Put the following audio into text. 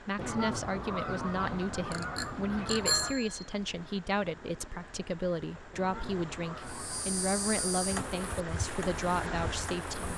Maxineff's argument was not new to him. When he gave it serious attention, he doubted its practicability. Drop he would drink, in reverent loving thankfulness for the draught vouchsafed him.